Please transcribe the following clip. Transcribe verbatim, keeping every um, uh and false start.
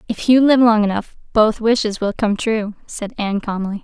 "If you live long enough, both wishes will come true," said Anne calmly.